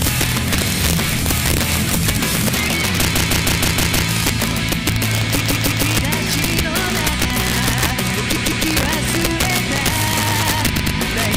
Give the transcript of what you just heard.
(no speech)